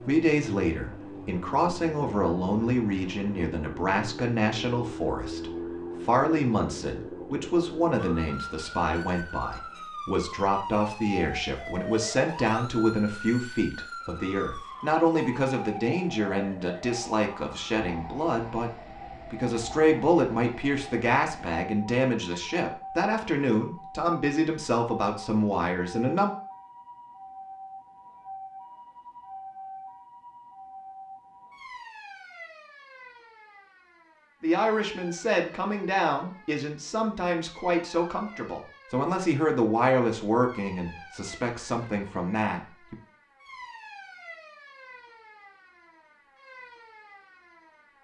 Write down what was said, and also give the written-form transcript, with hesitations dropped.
3 days later, in crossing over a lonely region near the Nebraska National Forest, Farley Munson, which was one of the names the spy went by, was dropped off the airship when it was sent down to within a few feet of the Earth. Not only because of the danger and a dislike of shedding blood, but because a stray bullet might pierce the gas bag and damage the ship. That afternoon, Tom busied himself about some wires and a The Irishman said coming down isn't sometimes quite so comfortable. So unless he heard the wireless working and suspects something from that,